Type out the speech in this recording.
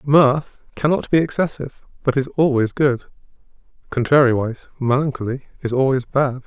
Mirth cannot be excessive, but is always good. Contrariwise, melancholy is always bad.